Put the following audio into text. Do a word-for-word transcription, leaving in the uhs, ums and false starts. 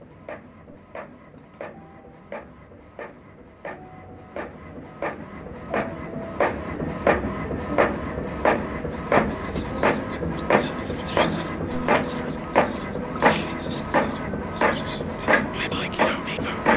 Like, you know, being